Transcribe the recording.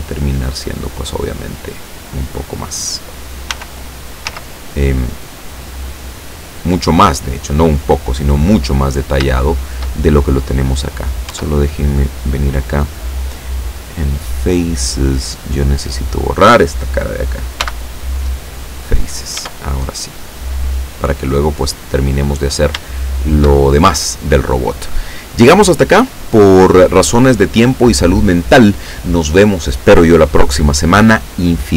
terminar siendo pues obviamente un poco más, mucho más, de hecho, no un poco, sino mucho más detallado de lo que lo tenemos acá. Solo déjenme venir acá en Faces. Yo necesito borrar esta cara de acá, Faces, ahora sí, para que luego pues terminemos de hacer lo demás del robot. Llegamos hasta acá por razones de tiempo y salud mental. Nos vemos, espero yo, la próxima semana.